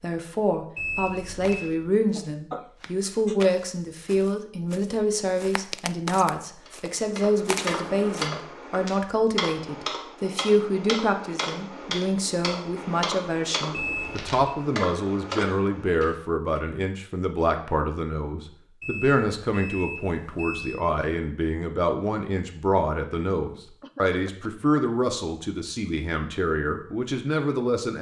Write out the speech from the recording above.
Therefore, public slavery ruins them. Useful works in the field, in military service and in arts, except those which are debasing, are not cultivated. The few who do practice them, doing so with much aversion. The top of the muzzle is generally bare for about an inch from the black part of the nose, the bareness coming to a point towards the eye and being about 1 inch broad at the nose. Varieties prefer the Russell to the Sealyham Terrier, which is nevertheless an